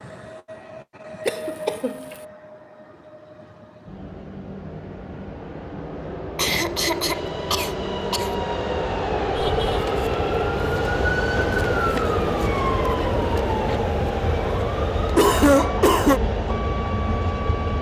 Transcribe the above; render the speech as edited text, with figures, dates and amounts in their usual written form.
(no speech)